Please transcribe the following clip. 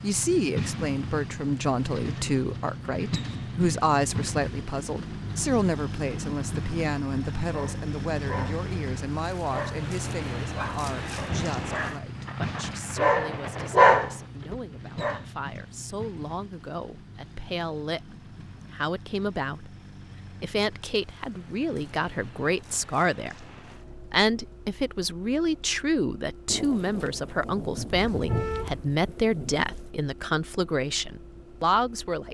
"You see," explained Bertram jauntily to Arkwright, whose eyes were slightly puzzled, "Cyril never plays unless the piano and the pedals and the weather and your ears and my watch and his fingers are just right." But she certainly was desirous of knowing about that fire so long ago at Pale Lip, how it came about, if Aunt Kate had really got her great scar there, and if it was really true that 2 members of her uncle's family had met their death in the conflagration. Logs were like